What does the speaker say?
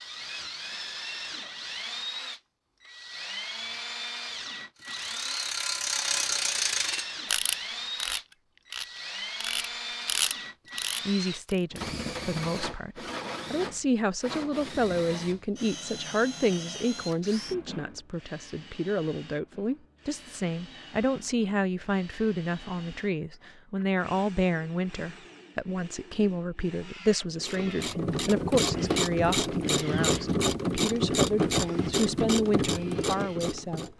Easy staging, for the most part. I don't see how such a little fellow as you can eat such hard things as acorns and beech nuts, protested Peter a little doubtfully. Just the same, I don't see how you find food enough on the trees, when they are all bare in winter. At once it came over Peter that this was a stranger to him, and of course his curiosity was aroused. Peter's feathered friends, who spend the winter in the faraway south,